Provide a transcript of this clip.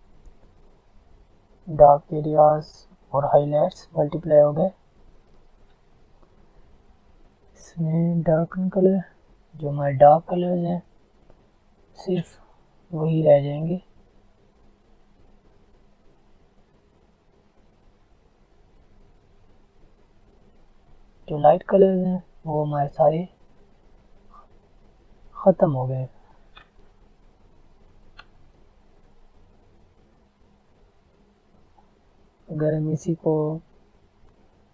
Dark areas और highlights multiply हो गए। इसमें डार्कन कलर, जो हमारे डार्क कलर्स हैं सिर्फ वही रह जाएंगे। जो लाइट कलर्स हैं वो हमारे सारे ख़त्म हो गए। अगर हम इसी को